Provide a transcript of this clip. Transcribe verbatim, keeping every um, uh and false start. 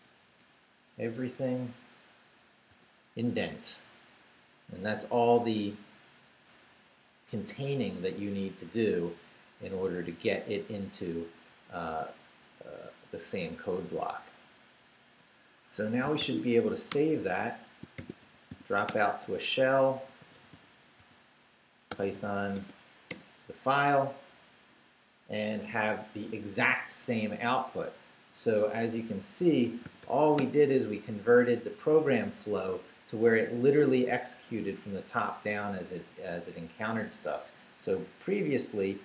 everything indent. And that's all the containing that you need to do in order to get it into uh, uh, the same code block. So now we should be able to save that, drop out to a shell, Python the file, and have the exact same output. So as you can see, all we did is we converted the program flow to where it literally executed from the top down as it, as it encountered stuff. So previously,